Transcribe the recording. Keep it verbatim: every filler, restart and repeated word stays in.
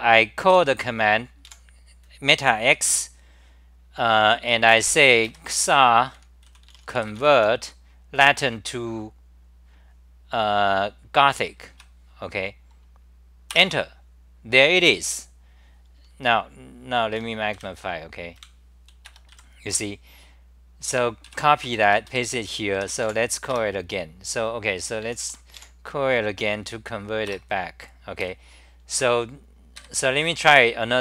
I call the command metax uh, and I say xar convert Latin to uh, Gothic. Okay, enter. There it is. Now, now let me magnify. Okay, you see. So copy that, paste it here. So let's call it again. So okay, so let's call it again to convert it back. Okay, so so let me try another.